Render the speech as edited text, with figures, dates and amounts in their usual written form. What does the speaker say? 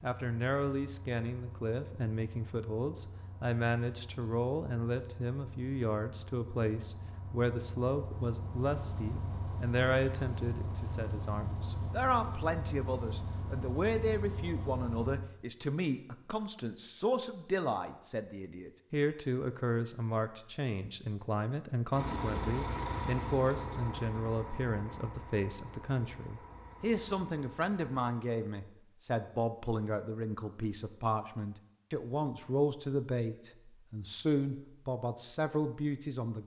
After narrowly scanning the cliff and making footholds, I managed to roll and lift him a few yards to a place where the slope was less steep, and there I attempted to set his arms. There are plenty of others, and the way they refute one another is to me a constant source of delight, said the idiot. Here too occurs a marked change in climate and consequently in forests and general appearance of the face of the country. Here's something a friend of mine gave me, said Bob, pulling out the wrinkled piece of parchment. At once rose to the bait, and soon Bob had several beauties on the